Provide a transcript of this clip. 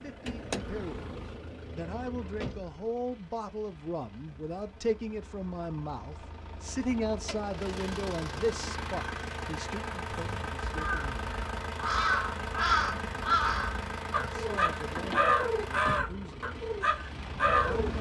50 imperials, that I will drink a whole bottle of rum without taking it from my mouth, sitting outside the window on this spot, the street in front of the sleeping.